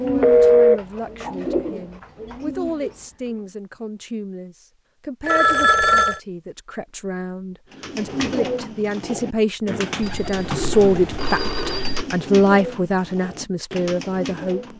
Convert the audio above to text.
Time of luxury to him, with all its stings and contumelies, compared to the poverty that crept round and clipped the anticipation of the future down to sordid fact and life without an atmosphere of either hope